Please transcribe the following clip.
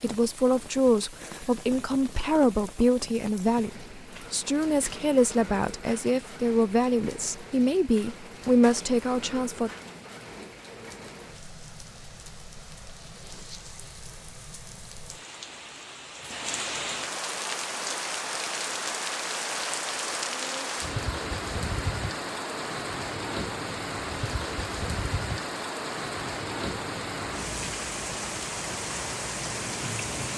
It was full of jewels of incomparable beauty and value, strewn as carelessly about as if they were valueless. It may be we must take our chance for